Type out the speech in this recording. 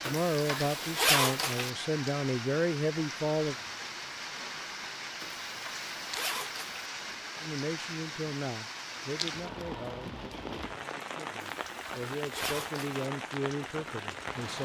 Tomorrow, about this time, I will send down a very heavy fall of nation until now. They did not know how it was. For he had spoken to them through an interpreter.